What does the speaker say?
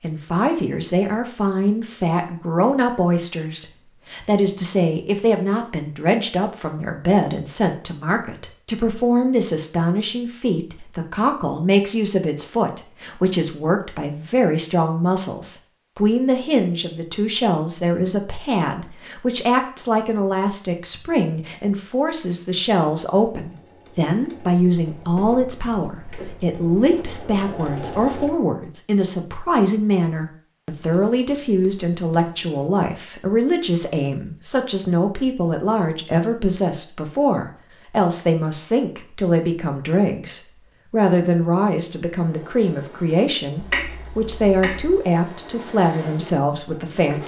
In 5 years they are fine, fat, grown-up oysters. That is to say, if they have not been dredged up from their bed and sent to market. To perform this astonishing feat the cockle makes use of its foot, which is worked by very strong muscles. Between the hinge of the 2 shells there is a pad, which acts like an elastic spring and forces the shells open. Then, by using all its power, it leaps backwards or forwards in a surprising manner. A thoroughly diffused intellectual life, a religious aim, such as no people at large ever possessed before, else they must sink till they become dregs, rather than rise to become the cream of creation, which they are too apt to flatter themselves with the fancy